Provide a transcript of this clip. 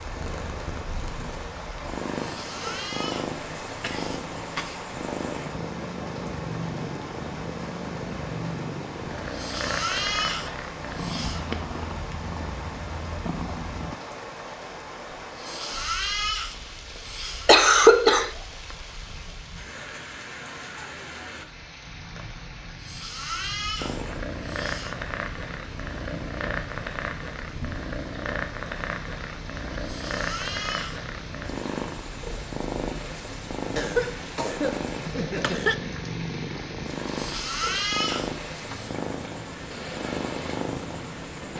(no speech)